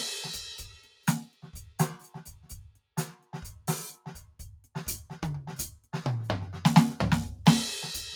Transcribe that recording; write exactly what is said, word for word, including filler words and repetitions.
(no speech)